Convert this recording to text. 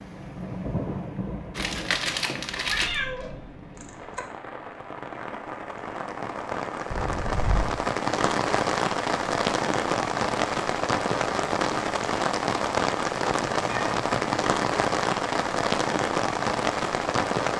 (no speech)